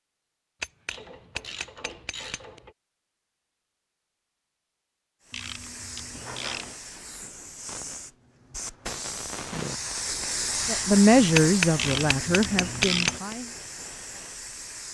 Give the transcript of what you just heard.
The measures of the latter have been high.